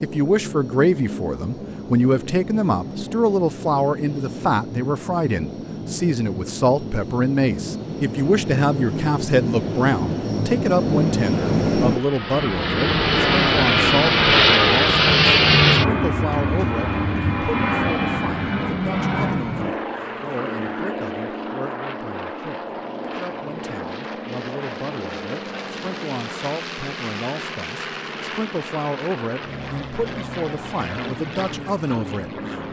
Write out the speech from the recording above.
If you wish for gravy for them, when you have taken them up, stir a little flour into the fat they were fried in. Season it with salt, pepper, and mace. If you wish to have your calf's head look brown, take it up when tender, rub a little butter over it, sprinkle on salt, pepper, and allspice, sprinkle flour over it, and put before the fire with a Dutch oven over it, or in a brick oven where it will brown quick. Pick it up when tender, rub a little butter over it, sprinkle on salt, pepper, and allspice, sprinkle flour over it, and put before the fire with a Dutch oven over it.